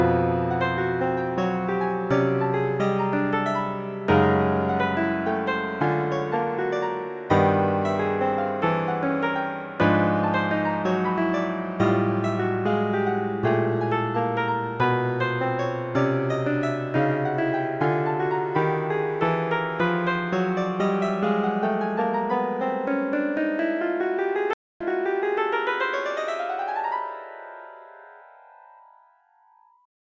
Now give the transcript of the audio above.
(no speech)